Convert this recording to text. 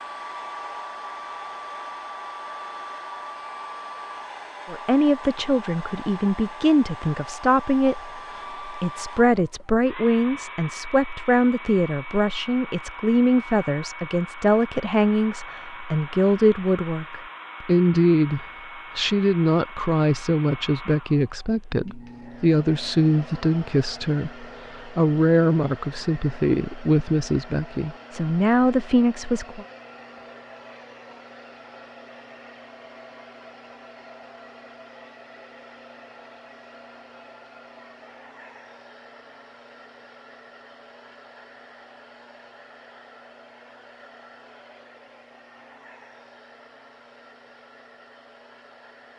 Before any of the children could even begin to think of stopping it, it spread its bright wings and swept round the theater, brushing its gleaming feathers against delicate hangings and gilded woodwork. Indeed, she did not cry so much as Becky expected. The others soothed and kissed her, a rare mark of sympathy with Mrs. Becky. So now the phoenix was quiet.